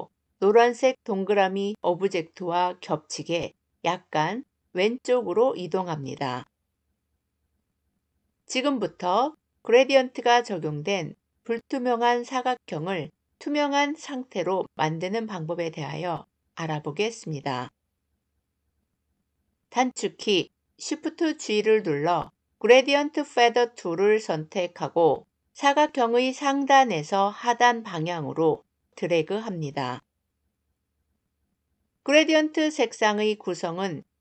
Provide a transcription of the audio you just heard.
노란색 동그라미 오브젝트와 겹치게 약간 왼쪽으로 이동합니다. 지금부터 그레디언트가 적용된 불투명한 사각형을 투명한 상태로 만드는 방법에 대하여 알아보겠습니다. 단축키 Shift G를 눌러 그레디언트 페더 툴을 선택하고 사각형의 상단에서 하단 방향으로 드래그합니다. 그레디언트 색상의 구성은